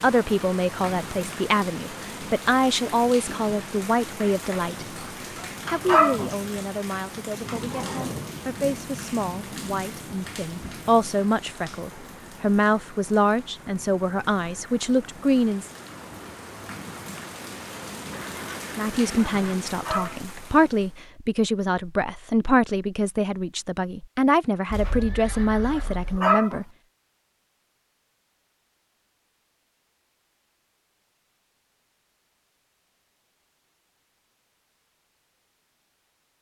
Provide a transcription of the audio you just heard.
Other people may call that place the Avenue, but I shall always call it the White Way of Delight. Have we really only another mile to go before we get there? Her face was small, white, and thin, also much freckled. Her mouth was large, and so were her eyes, which looked green and... Matthew's companion stopped talking, partly because she was out of breath, and partly because they had reached the buggy. And I've never had a pretty dress in my life that I can remember.